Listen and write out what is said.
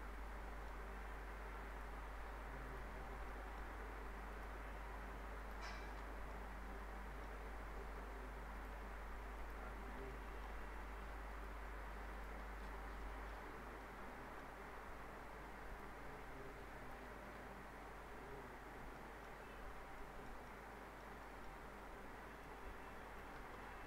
(no speech)